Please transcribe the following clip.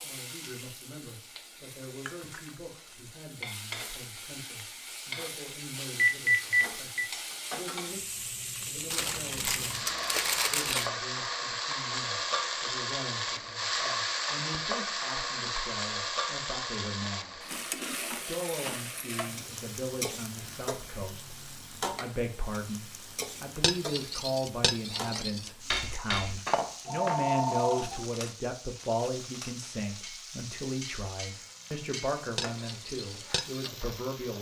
Hebrew must remember that there were very few books who had them in the country, and therefore any mode of literature was affected. So in the midst of the little cell of the when he first asked me to stay, I thought they were mad. Dorolanski is a village on the south coast. I beg pardon. I believe it is called by the inhabitants a town. No man knows to what a depth of folly he can sink until he tries. Mr. Barker ran them too. It was the proverbial